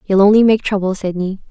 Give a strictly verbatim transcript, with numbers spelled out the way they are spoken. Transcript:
You'll only make trouble, Sydney.